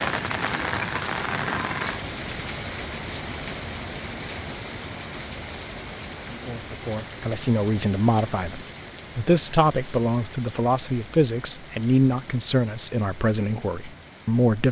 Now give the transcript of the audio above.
And I see no reason to modify them. But this topic belongs to the philosophy of physics and need not concern us in our present inquiry. More